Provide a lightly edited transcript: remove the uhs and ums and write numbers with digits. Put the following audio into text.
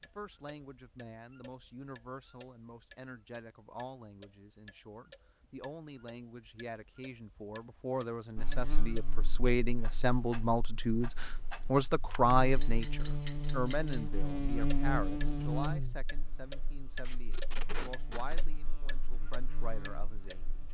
First language of man, the most universal and most energetic of all languages, in short, the only language he had occasion for before there was a necessity of persuading assembled multitudes, was the cry of nature. Ermenonville, near Paris, July 2nd, 1778, the most widely influential French writer of his age.